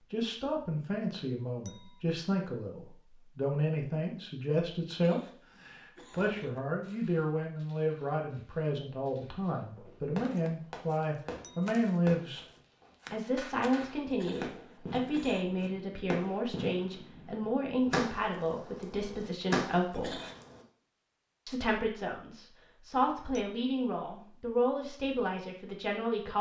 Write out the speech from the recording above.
Just stop and fancy a moment. Just think a little. Don't anything suggest itself? Bless your heart, you dear women live right in the present all the time. But a man lives... As this silence continued, every day made it appear more strange and more incompatible with the disposition of both. The temperate zones. Salts play a leading role, the role of stabilizer for the general ecology.